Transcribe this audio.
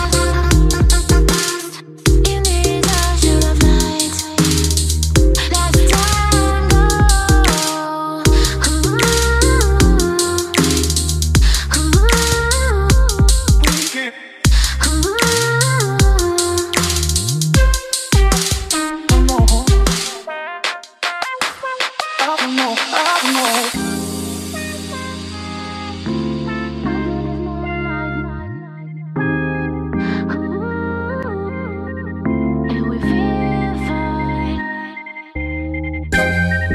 (no speech)